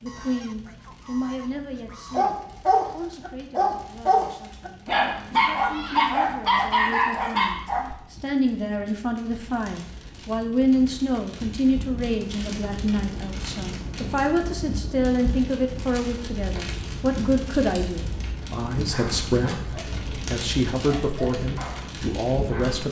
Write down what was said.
The queen, whom I have never yet seen, consecrated with blood and suffering, is perhaps in reverence while waiting for me, standing there in front of the fire, while wind and snow continue to rage in the black night outside. If I were to sit still and think of it for a week together, what good could I do? Eyes had spread, as she hovered before him, to all the rest of